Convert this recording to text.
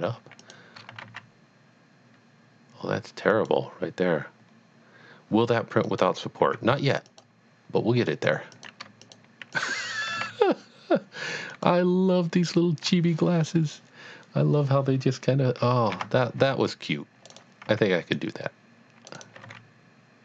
up. Oh, that's terrible right there. Will that print without support? Not yet, but we'll get it there. I love these little chibi glasses. I love how they just kind of, oh, that was cute. I think I could do that.